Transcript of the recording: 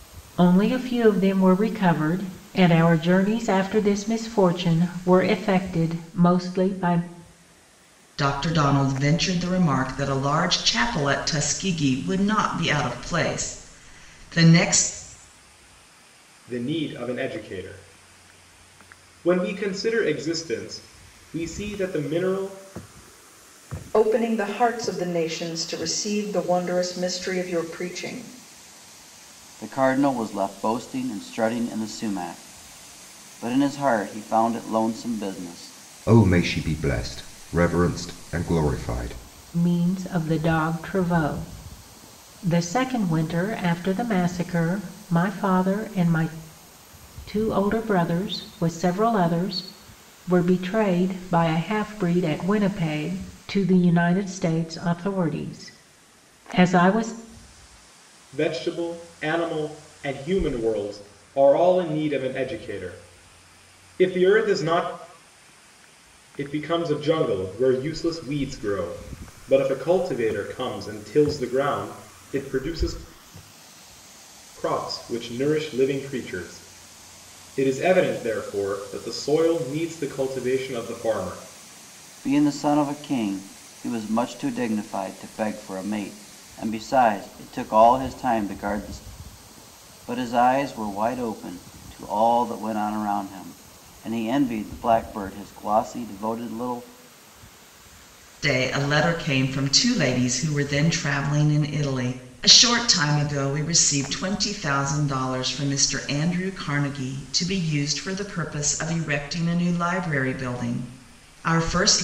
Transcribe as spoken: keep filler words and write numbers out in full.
Only a few of them were recovered, and our journeys after this misfortune were effected mostly by... Doctor Donald ventured the remark that a large chapel at Tuskegee would not be out of place. The next... The need of an educator. When we consider existence, we see that the mineral... Opening the hearts of the nations to receive the wondrous mystery of your preaching. The cardinal was left boasting and strutting in the sumac, but in his heart he found it lonesome business. Oh, may she be blessed, reverenced, and glorified. Means of the dog Travaux. The second winter after the massacre, my father and my two older brothers, with several others, were betrayed by a half-breed at Winnipeg to the United States authorities. As I was... Vegetable, animal, and human worlds are all in need of an educator. If the earth is not, it becomes a jungle where useless weeds grow. But if a cultivator comes and tills the ground, it produces crops which nourish living creatures. It is evident, therefore, that the soil needs the cultivation of the farmer. Being the son of a king, he was much too dignified to beg for a mate. And besides, it took all his time to guard the... But his eyes were wide open to all that went on around him, and he envied the blackbird his glossy, devoted little... Day, a letter came from two ladies who were then traveling in Italy. A short time ago, we received twenty thousand dollars from Mister Andrew Carnegie to be used for the purpose of erecting a new library building. Our first